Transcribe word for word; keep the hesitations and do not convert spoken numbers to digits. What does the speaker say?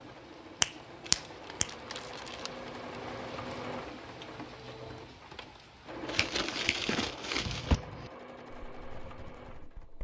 (no speech)